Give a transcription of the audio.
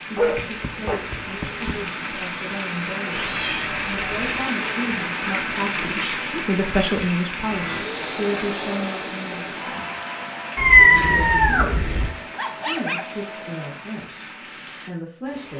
With a special English polish. And the flesh